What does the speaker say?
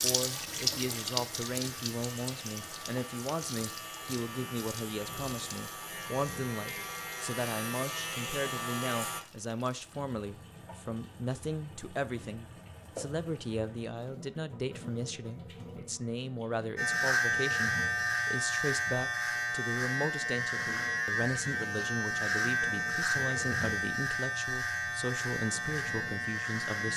Or if he is resolved to reign, he won't want me. And if he wants me, he will give me what he has promised me, warmth and light, so that I march comparatively now as I marched formerly, from nothing to everything. Celebrity of the Isle did not date from yesterday. Its name, or rather its qualification, is traced back to the remotest antiquity, the Renaissance religion which I believe to be crystallizing out of the intellectual, social, and spiritual confusions of this